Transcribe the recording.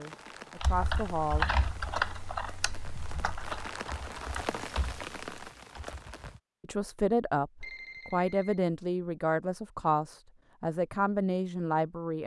across the hall. Which was fitted up, quite evidently regardless of cost, as a combination library